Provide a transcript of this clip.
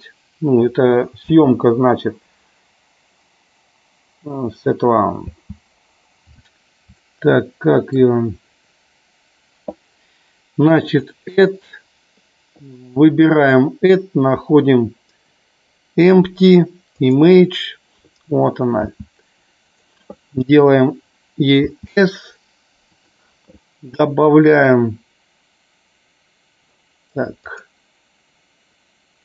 Ну, это съемка, значит, с этого. Так, как ее? Значит, add. Выбираем add, находим empty image. Вот она. Делаем ES. Добавляем. Так.